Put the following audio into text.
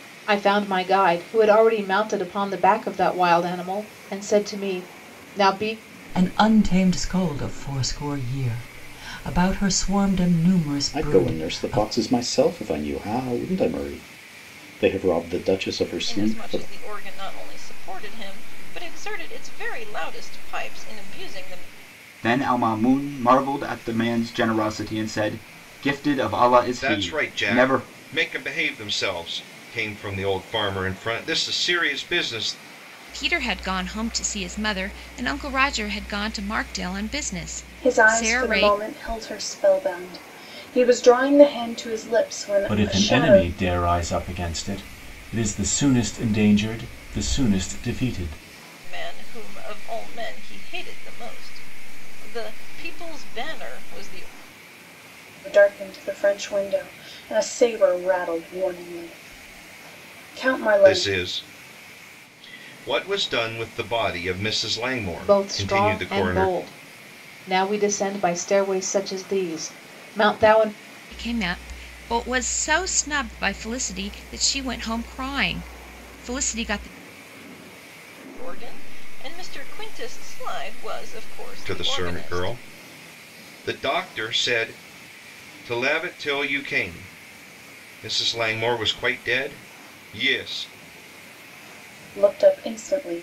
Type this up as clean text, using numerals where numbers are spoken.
I found my guide, who had already mounted upon the back of that wild animal, and said to me, "Now be an untamed scold of 80 years. About her swarmed a numerous brood. I'd go and nurse the foxes myself if I knew how, wouldn't I, Murray? They have robbed the Duchess of her sleep." Inasmuch as the organ not only supported him, but exerted its very loudest pipes in abusing them. Then Al-Ma'mun marveled at the man's generosity and said, "Gifted of Allah is he." "That's right, Jack. Never make them behave themselves," came from the old farmer in front. "This is serious business." Peter had gone home to see his mother, and Uncle Roger had gone to Markdale on business. His eyes for the moment held her spellbound. He was drawing the hand to his lips when But if an enemy dare rise up against it, it is the soonest endangered, the soonest defeated. The man whom of all men he hated the most. The People's Banner was the... darkened the French window, and a saber rattled warningly. Count Marlene. "This is... What was done with the body of Mrs. Langmore?" "Both strong the and bold. Now we descend by stairways such as these. Mount thou and..." He came out, but was so snubbed by Felicity that she went home crying. Felicity got the organ, and Mr. Quintus Slide was, of course, to the servant girl. "The doctor said to leave it till you came. Mrs. Langmore was quite dead?" "Yes." Looked up instantly